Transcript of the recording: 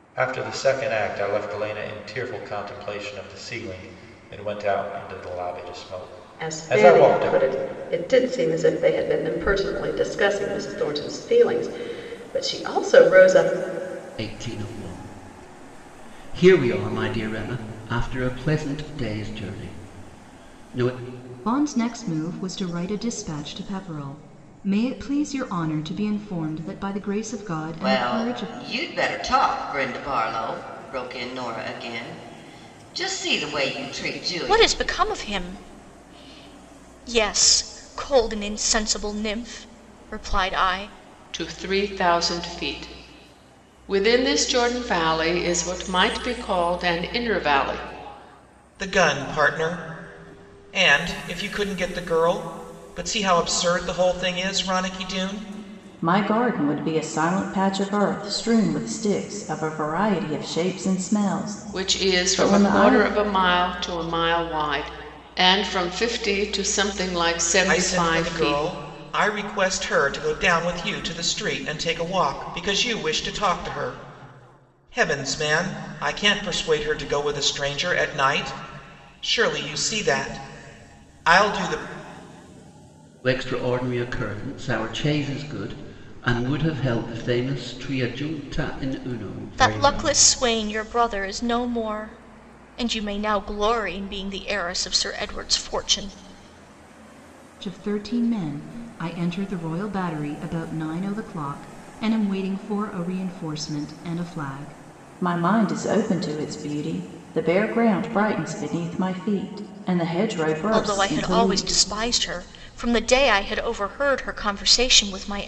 After the second act, I left Elena in tearful contemplation of the ceiling and went out into the lobby to smoke. As Fanny had put it, it did seem as if they had been impertinently discussing Mrs. Thornton's feelings, but she also rose up. 1801. Here we are, my dear Emma, after a pleasant day's journey. Bond's next move was to write a dispatch to Pepperell. May it please your honor to be informed that by the grace of God and the courage of... You'd better talk, Brenda Barlow, broke in Nora again. Just see the way you treat Julia. What has become of him? Yes, cold and insensible nymph, replied I. To 3,000 feet. Within this Jordan Valley is what might be called an inner valley. The gun, partner. And if you couldn't get the girl... But see how absurd the whole thing is, Ronicky Doone? My garden would be a silent patch of earth strewn with sticks of a variety of shapes and smells. Which is from a quarter of a mile to a mile wide, and from 50 to something like 75 feet. Girl, I request her to go down with you to the street and take a walk, because you wish to talk to her. Heavens, man, I can't persuade her to go with a stranger at night. Surely you see that. I'll do the... extraordinary occurrence, our chase is good, and would have held the famous Tria Junta in Uno. That luckless swain, your brother, is no more, and you may now glory in being the heiress of Sir Edward's fortune. Of 13 men, I entered the Royal Battery about 9 o'clock, and am waiting for a reinforcement and a flag. My mind is open to its beauty. The bare ground brightens beneath my feet, and the hedgerow bursts. Although I had always despised her, from the day I had overheard her conversation with my